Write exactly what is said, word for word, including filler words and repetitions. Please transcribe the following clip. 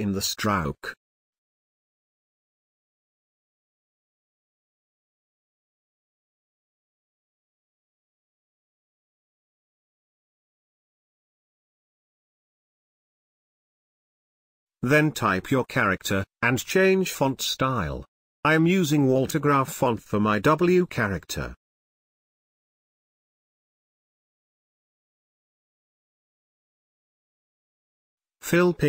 in the stroke. Then type your character, and change font style. I am using Waltergraph font for my W character. Fill